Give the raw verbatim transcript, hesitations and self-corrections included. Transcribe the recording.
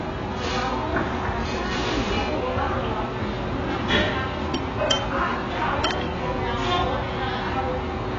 (no speech)